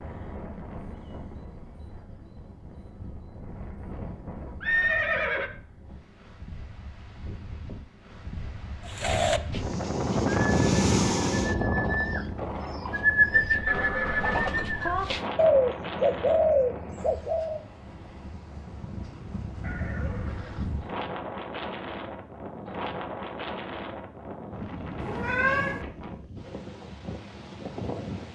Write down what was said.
(no speech)